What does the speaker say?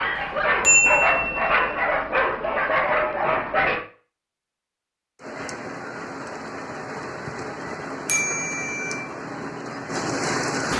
(no speech)